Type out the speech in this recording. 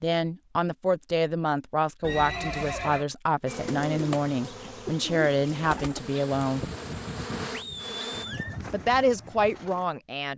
Then, on the 4th day of the month, Roscoe walked into his father's office at 9 in the morning, when Sheridan happened to be alone. But that is quite wrong, Aunt.